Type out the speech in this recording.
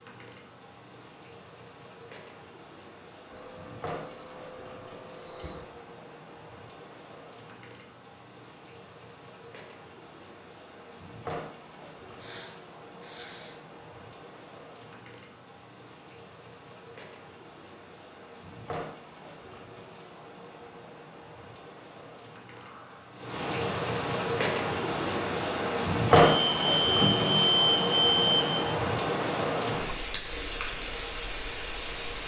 (no speech)